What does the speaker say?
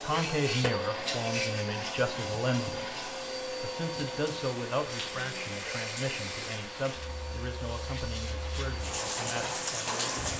concave mirror forms an image just as a lens does, but since it does so without refraction or transmission to any substance, there is no accompanying dispersion or chromatic aberration.